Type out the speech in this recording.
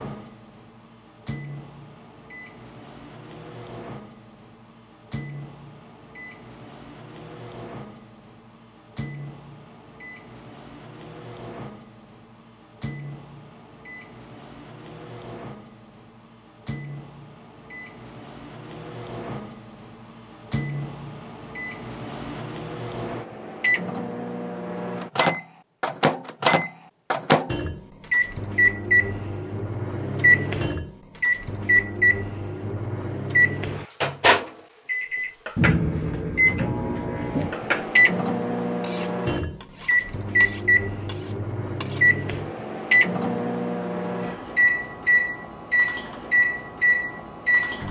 (no speech)